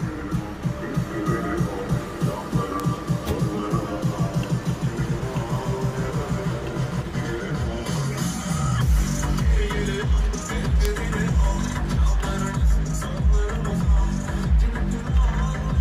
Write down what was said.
(no speech)